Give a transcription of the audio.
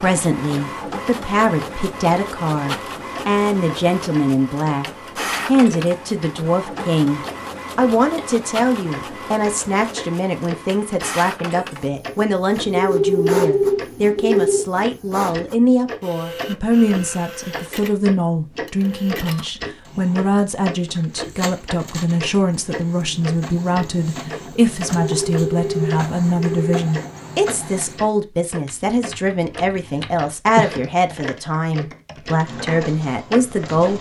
Presently, the parrot picked out a card, and the gentleman in black handed it to the Dwarf King. I wanted to tell you, and I snatched a minute when things had slackened up a bit. When the luncheon hour drew near, there came a slight lull in the uproar. Napoleon sat at the foot of the knoll, drinking punch, when Murad's adjutant galloped up with an assurance that the Russians would be routed if His Majesty would let him have another division. It's this old business that has driven everything else out of your head for the time. Black Turban Hat was the gold